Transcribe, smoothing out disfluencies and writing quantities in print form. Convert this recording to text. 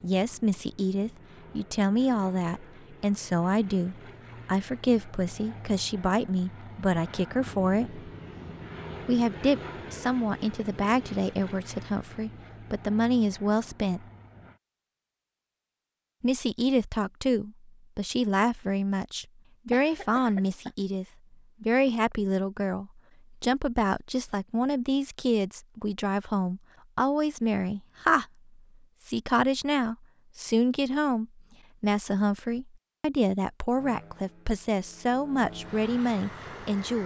"Yes, Missy Edith, you tell me all that, and so I do. I forgive Pussy 'cause she bite me, but I kick her for it." "We have dipped somewhat into the bag today, Edward," said Humphrey, "but the money is well spent." Missy Edith talked too, but she laughed very much. "Very fond, Missy Edith. Very happy little girl. Jump about just like one of these kids we drive home. Always merry. Ha! See cottage now. Soon get home. Massa Humphrey, idea that poor Ratcliffe possessed so much ready money and jewels.